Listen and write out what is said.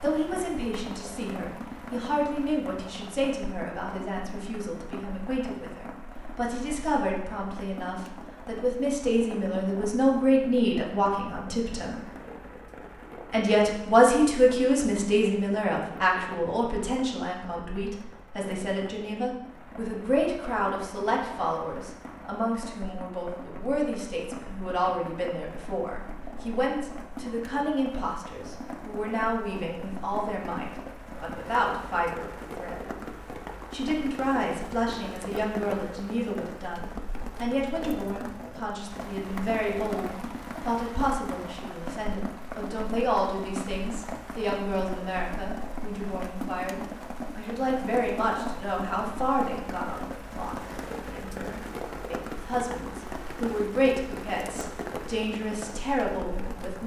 Though he was impatient to see her, he hardly knew what he should say to her about his aunt's refusal to become acquainted with her, but he discovered promptly enough that with Miss Daisy Miller there was no great need of walking on tiptoe. And yet, was he to accuse Miss Daisy Miller of actual or potential inconduite, as they said at Geneva, with a great crowd of select followers, amongst whom were both the worthy statesmen who had already been there before? He went to the cunning impostors, who were now weaving with all their might, but without fibre of thread. She didn't rise, blushing as a young girl at Geneva would have done, and yet Winterbourne, conscious that he had been very bold, thought it possible she would offend him. "Oh, don't they all do these things, the young girls in America?" Winterbourne inquired. "I should like very much to know how far they've got on the clock." Husbands, who were great coquettes, dangerous, terrible, with